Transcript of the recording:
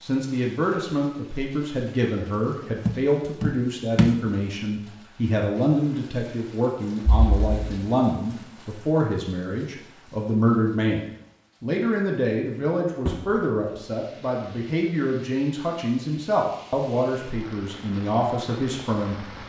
Since the advertisement the papers had given her had failed to produce that information, he had a London detective working on the life in London before his marriage of the murdered man. Later in the day, the village was further upset by the behavior of James Hutchings himself. Held Waters' papers in the office of his firm